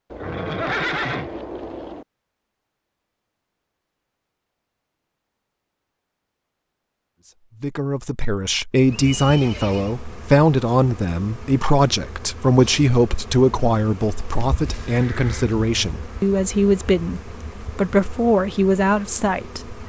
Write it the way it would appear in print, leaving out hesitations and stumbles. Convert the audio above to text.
Vicar of the parish, a designing fellow, founded on them a project from which he hoped to acquire both profit and consideration. Do as he was bidden, but before he was out of sight,